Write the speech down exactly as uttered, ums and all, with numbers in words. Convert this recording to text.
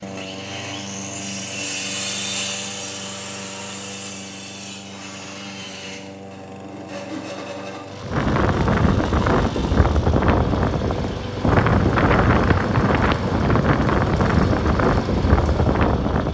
(no speech)